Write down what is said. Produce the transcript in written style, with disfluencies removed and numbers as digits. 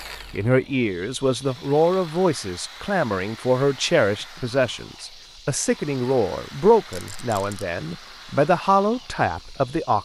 In her ears was the roar of voices clamoring for her cherished possessions, a sickening roar broken, now and then, by the hollow tap of the ox